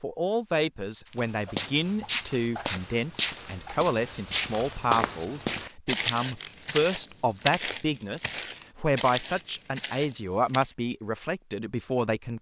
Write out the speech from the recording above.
For all vapours, when they begin to condense and coalesce into small parcels, become first of that bigness, whereby such an azure must be reflected before they can